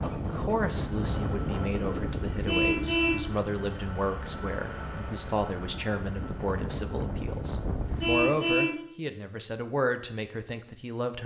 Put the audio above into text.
Of course Lucy would be made over to the Hideaways, whose mother lived in Warwick Square, and whose father was chairman of the Board of Civil Appeals. Moreover, he had never said a word to make her think that he loved her.